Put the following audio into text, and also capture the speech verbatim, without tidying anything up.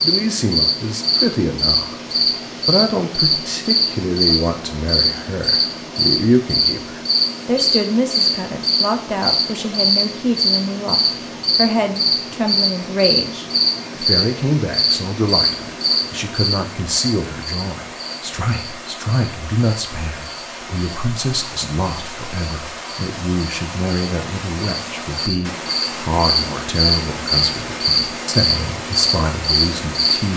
Bellissima is pretty enough, but I don't particularly want to marry her. You, you can keep her. There stood Missus Cutter, locked out, for she had no key to the new lock, her head trembling with rage. Fairy came back, so delighted that she could not conceal her joy. Strike, strike, and do not spare, or your princess is lost forever. That you should marry that little wretch would be far more terrible, answered the king, saying, in spite of the loosened tea